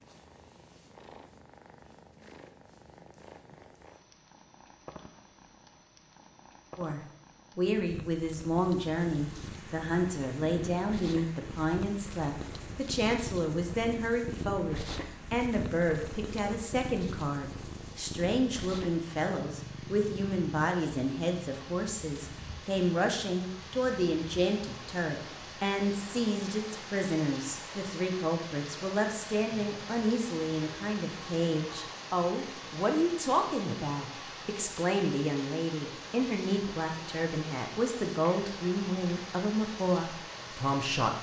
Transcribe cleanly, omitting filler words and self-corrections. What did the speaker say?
4. Wearied with his long journey, the hunter lay down beneath the pine and slept. The chancellor was then hurried forward, and the bird picked out a second card. Strange-looking fellows, with human bodies and heads of horses, came rushing toward the enchanted turret and seized its prisoners. The 3 culprits were left standing uneasily in a kind of cage. "Oh, what are you talking about?" exclaimed the young lady. In her neat black turban hat was the gold green wing of a macaw. Tom shot